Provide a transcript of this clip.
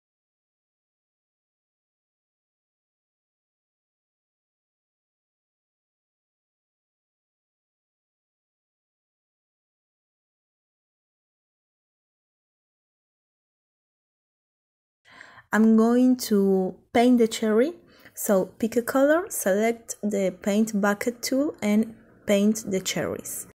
I'm going to paint the cherry, so pick a color, select the paint bucket tool and paint the cherries.